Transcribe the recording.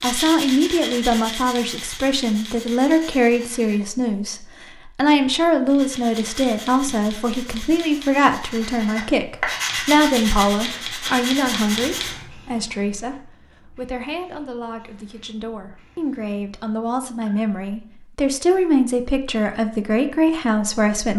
I saw immediately by my father's expression that the letter carried serious news, and I am sure Louis noticed it also, for he completely forgot to return my kick. "Now then, Paula, are you not hungry?" asked Teresa, with her hand on the lock of the kitchen door. Engraved on the walls of my memory, there still remains a picture of the great grey house where I spent